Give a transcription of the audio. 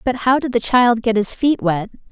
But how did the child get his feet wet?